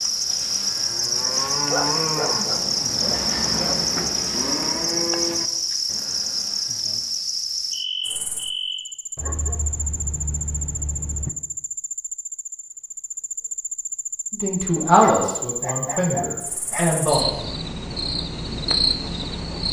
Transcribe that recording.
To Alice with one finger and thumb.